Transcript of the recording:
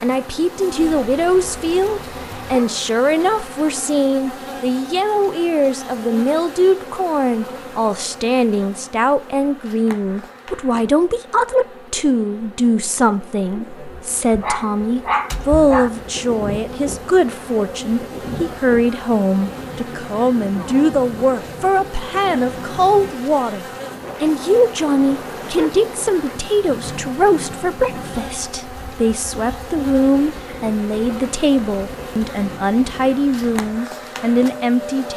and I peeped into the widow's field, and sure enough we're seeing the yellow ears of the mildewed corn, all standing stout and green. "But why don't the other two do something?" said Tommy. Full of joy at his good fortune, he hurried home to come and do the work for a pan of cold water. "And you, Johnny, can dig some potatoes to roast for breakfast." They swept the room and laid the table, and an untidy room and an empty